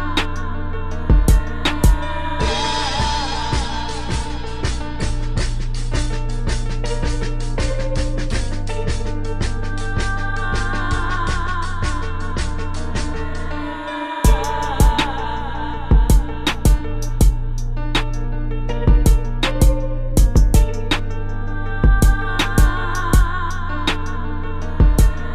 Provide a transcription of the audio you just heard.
(no speech)